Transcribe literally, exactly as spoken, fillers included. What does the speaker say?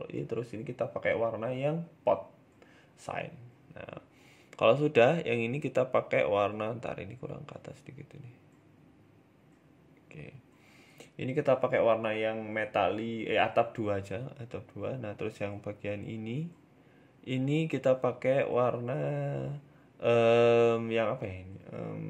terus ini kita pakai warna yang pot sign. Nah, kalau sudah, yang ini kita pakai warna, ntar ini kurang ke atas sedikit ini. Oke. Ini kita pakai warna yang metali, eh atap dua aja, atap dua. Nah, terus yang bagian ini, ini kita pakai warna um, yang apa ya ini? Um,